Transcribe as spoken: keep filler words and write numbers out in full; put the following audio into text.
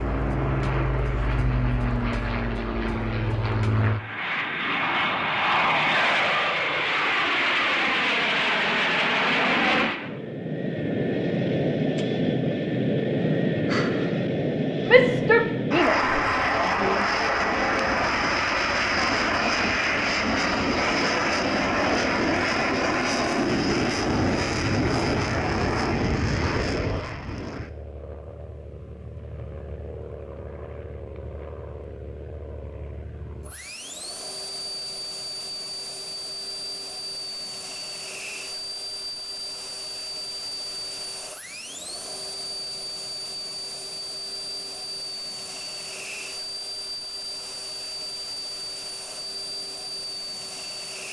(no speech)